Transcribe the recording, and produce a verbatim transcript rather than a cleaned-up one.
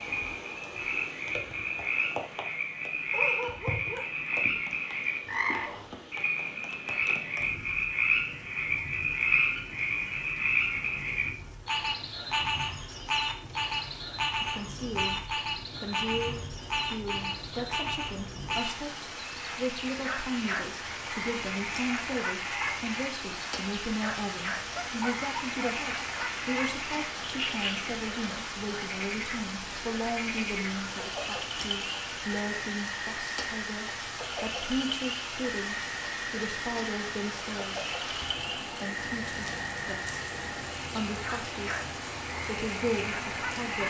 Conceal, congeal, fuel, cook some chicken or steak with little pine needles to give the meat-thyme flavor, and roasted beneath in our oven. When we got into the house, we were surprised to find several eunuchs waiting our return. The long evening held hot tea, lurking frost tiger, that creature hidden to the spider's dim stairs, and creatures rest under fosters, such as good at Hogwarts